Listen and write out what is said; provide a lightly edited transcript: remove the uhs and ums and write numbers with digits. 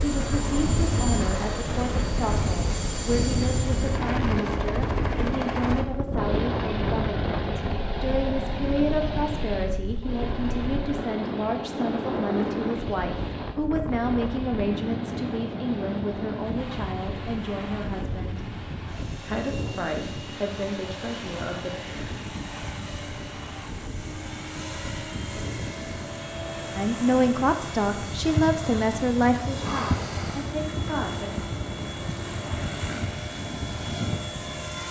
He was received with honor at the court of Stockholm, where he lived with the prime minister in the enjoyment of a salary from the government. During this period of prosperity he had continued to send large sums of money to his wife, who was now making arrangements to leave England with her only child and join her husband. Titus Price had been the treasurer of the and knowing Klopstock, she loves him as her lifeless house, and thanks God that